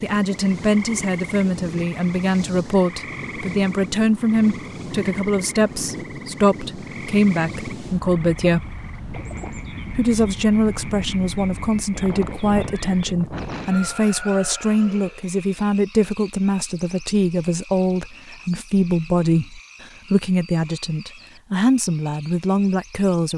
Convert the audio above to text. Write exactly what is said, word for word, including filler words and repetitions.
The adjutant bent his head affirmatively and began to report, but the Emperor turned from him, took a couple of steps, stopped, came back, and called Berthier. Kutuzov's general expression was one of concentrated, quiet attention, and his face wore a strained look as if he found it difficult to master the fatigue of his old and feeble body. Looking at the adjutant, a handsome lad with long black curls